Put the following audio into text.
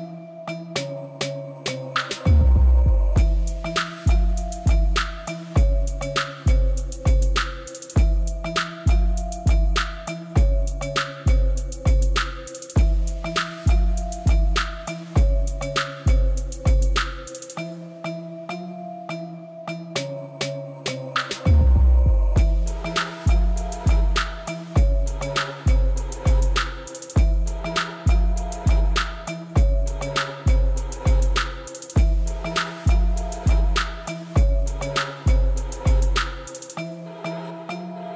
(no speech)